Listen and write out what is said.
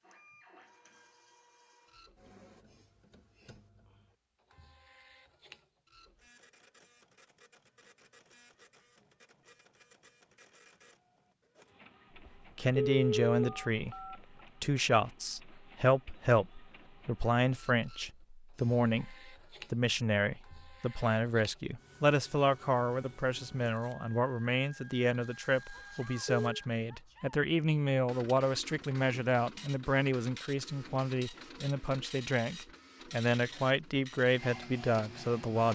Kennedy and Joe in the tree. 2 shots. Help, help. Reply in French. The morning. The missionary. The plan of rescue. Let us fill our car with a precious mineral, and what remains at the end of the trip will be so much made. At their evening meal, the water was strictly measured out, and the brandy was increased in quantity in the punch they drank. And then a quite deep grave had to be dug, so that the wild